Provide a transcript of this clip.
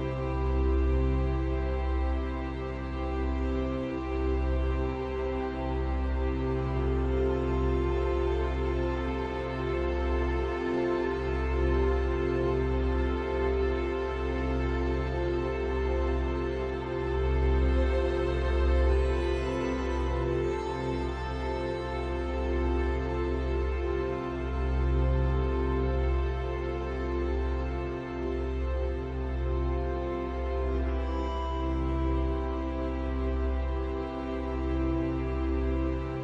(no speech)